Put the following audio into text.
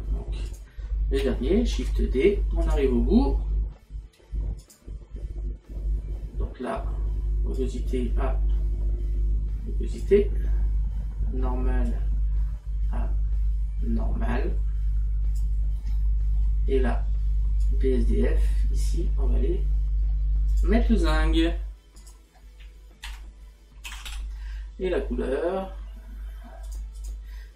Donc, le dernier, Shift D, on arrive au bout. Donc là, rugosité à rugosité, normal à normal. Et là, BSDF, ici, on va aller mettre le zinc. Et la couleur,